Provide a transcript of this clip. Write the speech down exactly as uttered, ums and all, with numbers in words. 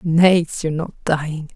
Nate, you're not dying.